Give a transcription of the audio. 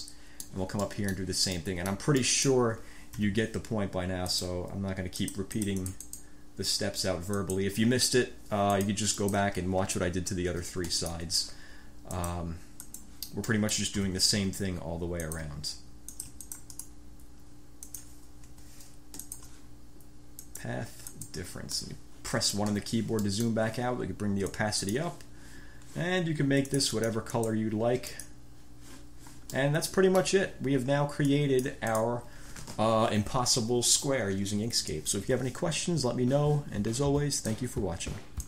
And we'll come up here and do the same thing. And I'm pretty sure you get the point by now, so I'm not going to keep repeating the steps out verbally. If you missed it, you could just go back and watch what I did to the other 3 sides. We're pretty much just doing the same thing all the way around. Path difference. Let me press 1 on the keyboard to zoom back out. We can bring the opacity up. And you can make this whatever color you'd like. And that's pretty much it. We have now created our impossible square using Inkscape. So if you have any questions, let me know. And as always, thank you for watching.